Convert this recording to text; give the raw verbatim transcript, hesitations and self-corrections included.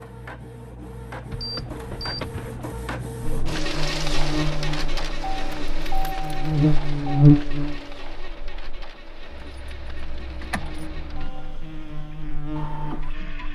(no speech)